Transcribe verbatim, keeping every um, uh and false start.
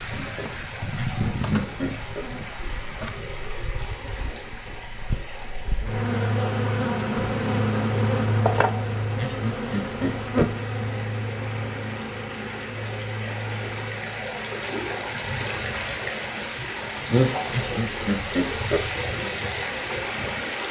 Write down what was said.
Mm-hmm.